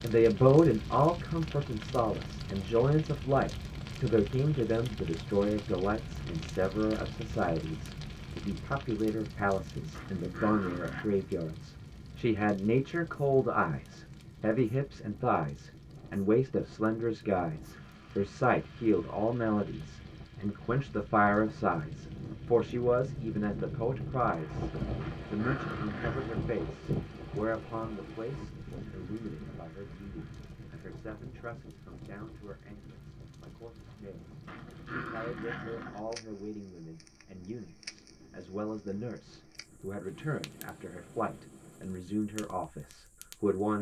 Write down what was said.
And they abode in all comfort and solace, and joyance of life, till there came to them the destroyer Goetz and severer of societies, the depopulator of palaces, and the garnerer of graveyards. She had nature cold eyes, heavy hips and thighs, and waist of slenderest guise. Her sight healed all maladies, and quenched the fire of sighs. For she was, even as the poet cries, the merchant uncovered her face, whereupon the place was illuminated by her beauty, and her 7 tresses hung down to her anklets like horses' tails. She carried with her all her waiting women and eunuchs, as well as the nurse, who had returned after her flight, and resumed her office, who had wandered